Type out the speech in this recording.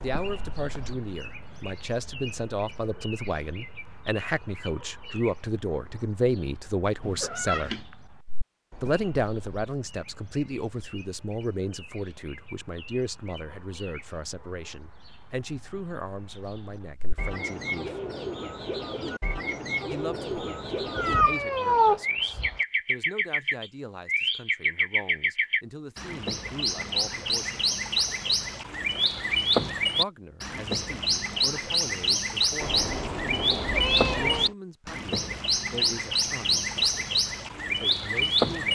The hour of departure drew near. My chest had been sent off by the Plymouth wagon, and a hackney coach drew up to the door to convey me to the White Horse Cellar. The letting down of the rattling steps completely overthrew the small remains of fortitude which my dearest mother had reserved for our separation, and she threw her arms around my neck in a frenzy of grief. He loved her, he hated her oppressors. There is no doubt he idealized his country and her wrongs until the theme grew out of all proportion. Wagner, as a speech, wrote a polonaise for 4 minutes. In Schumann's Patriot, there is a charming